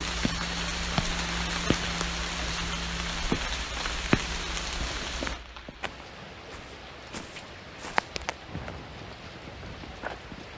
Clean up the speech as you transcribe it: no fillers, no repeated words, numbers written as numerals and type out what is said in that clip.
(no speech)